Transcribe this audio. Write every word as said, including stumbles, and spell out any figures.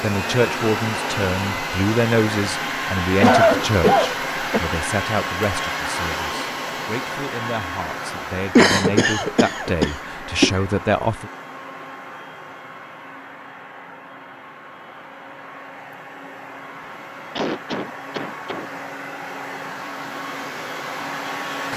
Then the churchwardens turned, blew their noses, and re-entered the church, where they sat out the rest of the service, grateful in their hearts that they had been enabled that day to show that their offer.